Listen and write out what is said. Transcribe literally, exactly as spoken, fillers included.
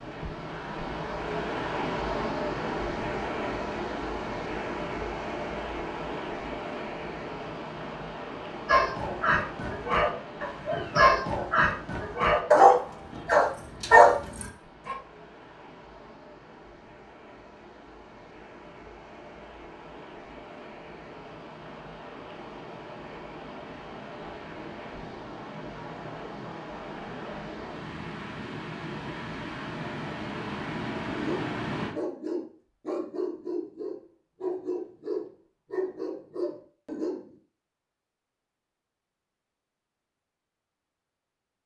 (no speech)